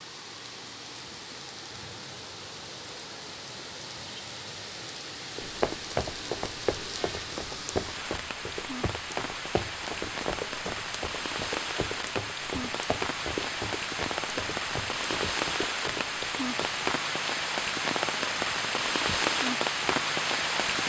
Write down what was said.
(no speech)